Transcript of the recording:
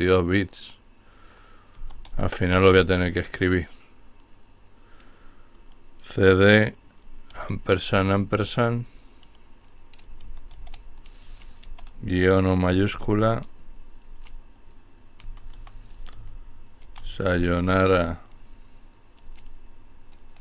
32 bits. Al final lo voy a tener que escribir. CD &&, guión o mayúscula, sayonara